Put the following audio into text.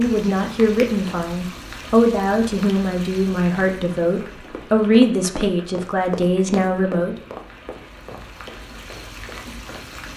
would not hear written fine. O thou to whom I do my heart devote, O read this page of glad days now remote.